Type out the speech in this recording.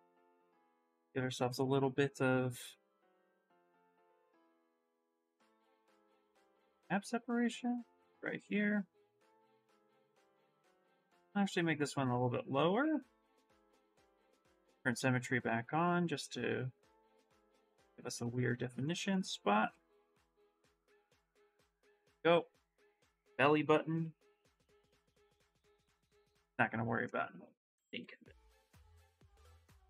Get ourselves a little bit of map separation right here. Actually make this one a little bit lower. Turn symmetry back on just to give us a weird definition spot. Go. Belly button. Not going to worry about thinking it.